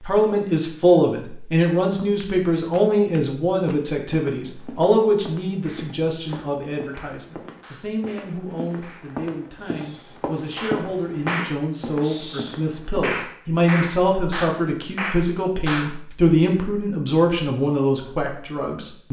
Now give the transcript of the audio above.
Parliament is full of it, and it runs newspapers only as one of its activities, all of which need the suggestion of advertisement. The same man who owned the Daily Times was a shareholder in Jones Soap or Smith's Pills. He might himself have suffered acute physical pain through the imprudent absorption of one of those quack drugs.